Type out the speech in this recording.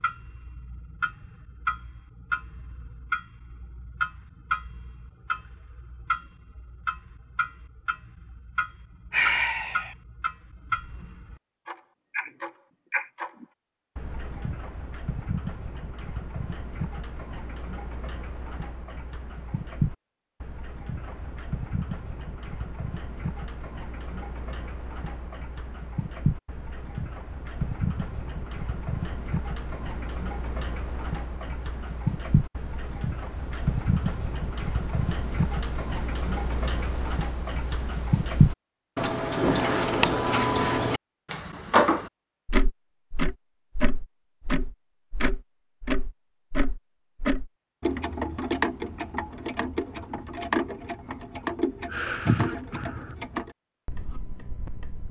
(no speech)